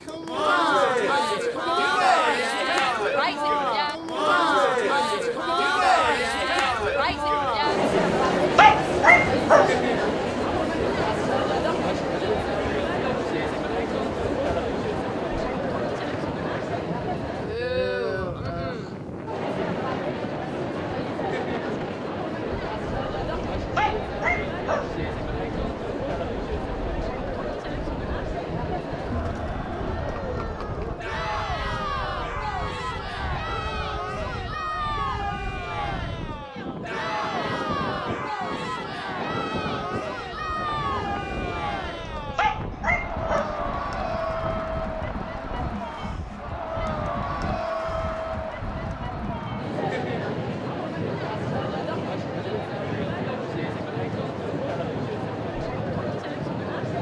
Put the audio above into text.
Come on!